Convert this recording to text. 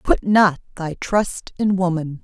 Put not thy trust in woman.